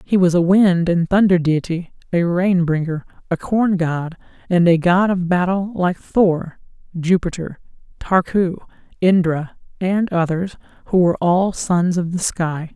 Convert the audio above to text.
He was a wind and thunder deity, a rain-bringer, a corn god, and a god of battle like Thor, Jupiter, Tarku, Indra, and others who were all sons of the sky.